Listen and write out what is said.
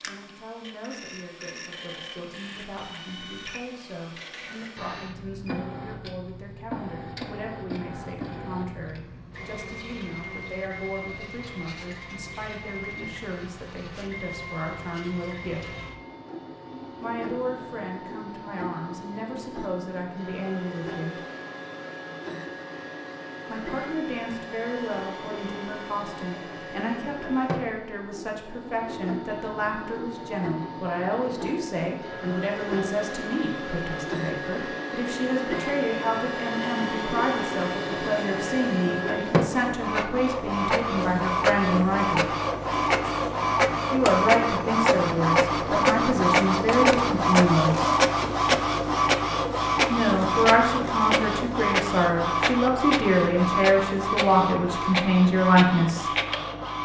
Kelly knows that we are grateful for the Stilton without having to be told so, and the Throckmortons know that we are bored with their calendar, whatever we may say to the contrary, just as we know that they are bored with the Bridgemarkers, in spite of their written assurance that they thanked us for our charming little gift. My adored friend, come to my arms, and never suppose that I can be angry with you. My partner danced very well according to her costume, and I kept my character with such perfection that the laughter was general. What I always do say, and what everyone says to me, protested Egbert, but if she has betrayed it, how could M.M. deprive herself of the pleasure of seeing me, and consent to her place being taken by her friend in writing? You are right to think so, Boris, but my position is very different from yours. No, for I shall cause her too great a sorrow. She loves you dearly, and cherishes the locket which contains your likeness.